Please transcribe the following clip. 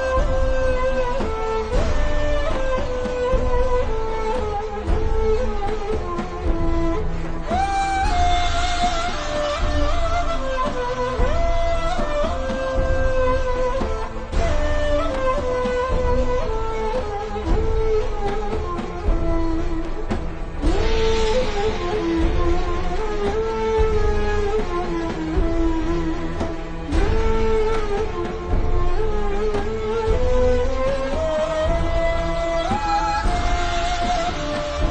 (no speech)